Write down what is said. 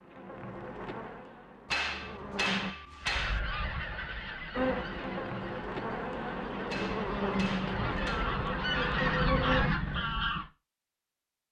(no speech)